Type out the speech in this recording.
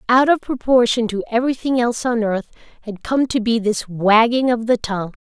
out of proportion to everything else on earth, had come to be this wagging of the tongue.